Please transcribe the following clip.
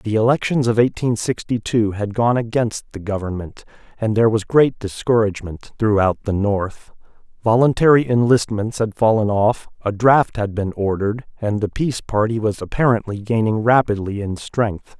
The elections of 1862 had gone against the government, and there was great discouragement throughout the North. Voluntary enlistments had fallen off, a draft had been ordered, and the peace party was apparently gaining rapidly in strength.